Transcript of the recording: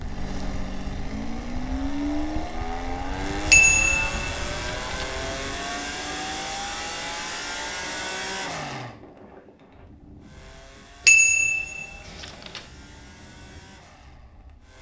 (no speech)